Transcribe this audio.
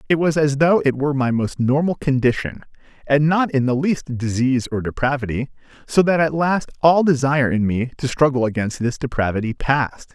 It was as though it were my most normal condition, and not in the least disease or depravity, so that at last all desire in me to struggle against this depravity passed,